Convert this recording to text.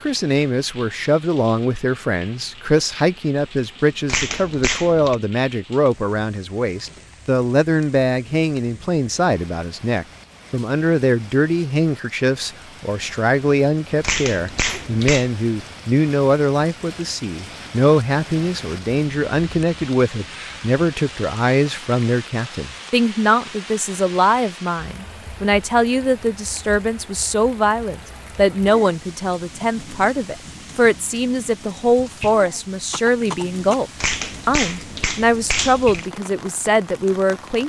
Chris and Amos were shoved along with their friends, Chris hiking up his britches to cover the coil of the magic rope around his waist, the leathern bag hanging in plain sight about his neck. From under their dirty handkerchiefs or straggly unkept hair, the men who knew no other life but the sea, no happiness or danger unconnected with it, never took their eyes from their captain. Think not that this is a lie of mine, when I tell you that the disturbance was so violent that no one could tell the 10th part of it, for it seemed as if the whole forest must surely be engulfed. And I was troubled because it was said that we were acquainted